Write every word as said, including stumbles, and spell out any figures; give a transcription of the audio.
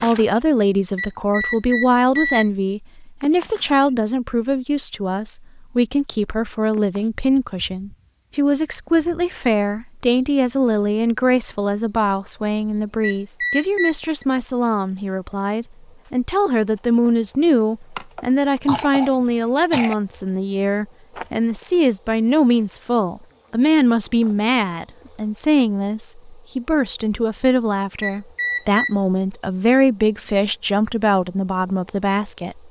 All the other ladies of the court will be wild with envy, and if the child doesn't prove of use to us, we can keep her for a living pincushion." She was exquisitely fair, dainty as a lily and graceful as a bough swaying in the breeze. "Give your mistress my salam," he replied, "and tell her that the moon is new, and that I can find only eleven months in the year, and the sea is by no means full. The man must be mad." And saying this, he burst into a fit of laughter. That moment, a very big fish jumped about in the bottom of the basket.